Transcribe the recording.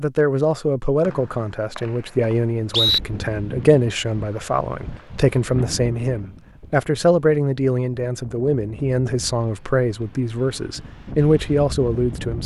That there was also a poetical contest in which the Ionians went to contend, again is shown by the following, taken from the same hymn. After celebrating the Delian dance of the women, he ends his song of praise with these verses, in which he also alludes to himself.